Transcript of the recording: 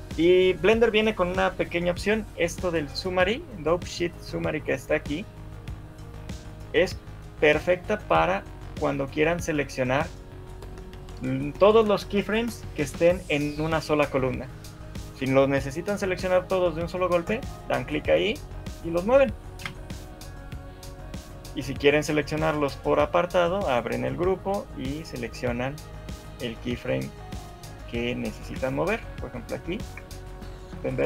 Y Blender viene con una pequeña opción. Esto del Summary, Dope Sheet Summary que está aquí, es perfecta para cuando quieran seleccionar todos los keyframes que estén en una sola columna. Si los necesitan seleccionar todos de un solo golpe, dan clic ahí y los mueven. Y si quieren seleccionarlos por apartado, abren el grupo y seleccionan el keyframe que necesitan mover. Por ejemplo aquí,